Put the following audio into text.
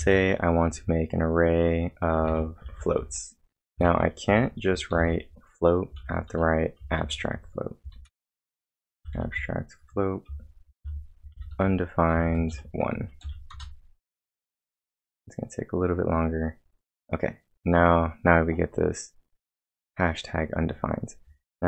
say I want to make an array of floats. Now I can't just write float, I have to write abstract float. Abstract float, undefined 1. It's gonna take a little bit longer. Okay, now we get this hashtag undefined.